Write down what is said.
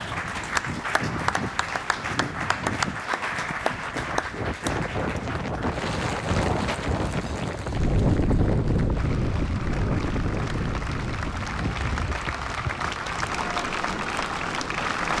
(no speech)